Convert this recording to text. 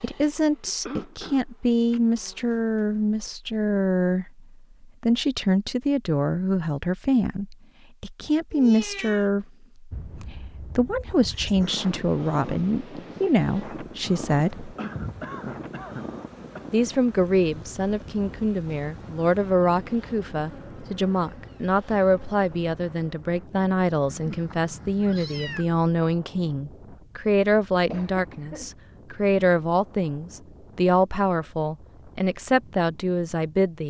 It isn't. It can't be Mr. Then she turned to the adorer who held her fan. It can't be Mr. The one who was changed into a robin, you know, she said. These from Gharib, son of King Kundamir, lord of Iraq and Kufa, to Jamak. Not thy reply be other than to break thine idols and confess the unity of the all-knowing King, creator of light and darkness, creator of all things, the all-powerful, and except thou do as I bid thee,